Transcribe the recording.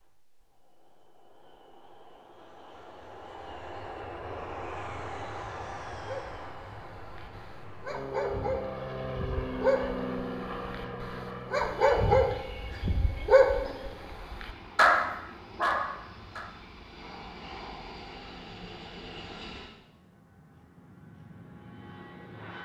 (no speech)